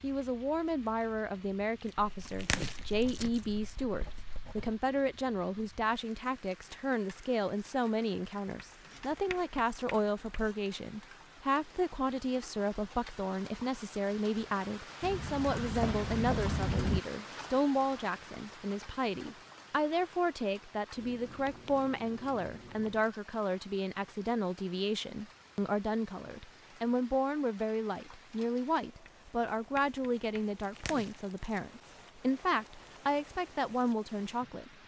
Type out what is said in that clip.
He was a warm admirer of the American officer, J.E.B. Stuart, the Confederate general whose dashing tactics turned the scale in so many encounters. Nothing like castor oil for purgation. Half the quantity of syrup of buckthorn, if necessary, may be added. Hank somewhat resembled another Southern leader, Stonewall Jackson, in his piety. I therefore take that to be the correct form and color, and the darker color to be an accidental deviation, are dun-colored, and when born were very light, nearly white, but are gradually getting the dark points of the parents. In fact, I expect that one will turn chocolate,